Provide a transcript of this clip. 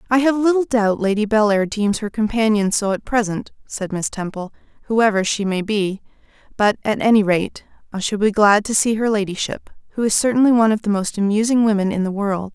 "I have little doubt Lady Bellair deems her companion so at present," said Miss Temple, "whoever she may be. But, at any rate, I shall be glad to see her ladyship, who is certainly one of the most amusing women in the world.